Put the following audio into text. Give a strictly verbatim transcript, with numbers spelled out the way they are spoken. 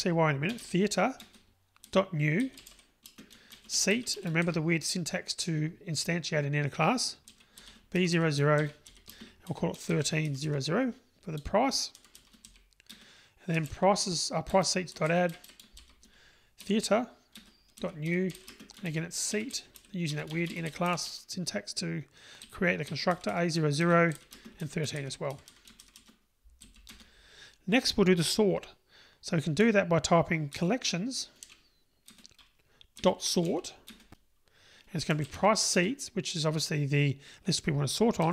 See why in a minute. Theatre dot new seat. Remember the weird syntax to instantiate an inner class. B zero zero. We'll call it thirteen zero zero for the price. And then prices are price seats dot add theatre dot new. And again, it's seat using that weird inner class syntax to create the constructor A zero zero and thirteen as well. Next, we'll do the sort. So we can do that by typing collections dot sort. And it's going to be price seats, which is obviously the list we want to sort on.